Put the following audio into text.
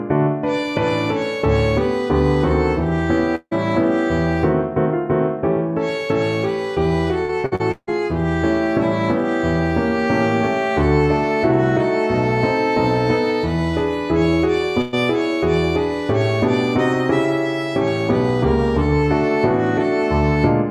(no speech)